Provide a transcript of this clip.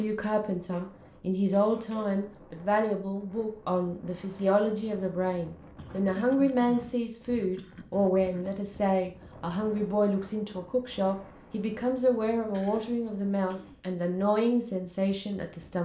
W. Carpenter, in his old time but valuable book on The Physiology of the Brain. When a hungry man sees food, or when, let us say, a hungry boy looks into a cook shop, he becomes aware of a watering of the mouth and a gnawing sensation at the stomach.